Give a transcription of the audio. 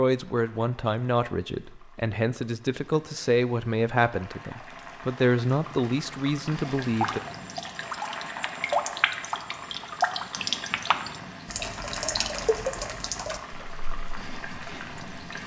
Asteroids were at one time not rigid, and hence it is difficult to say what may have happened to them, but there is not the least reason to believe that